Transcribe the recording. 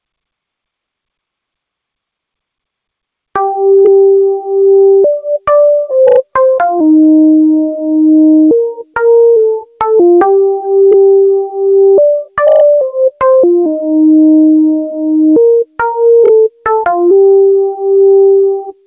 (no speech)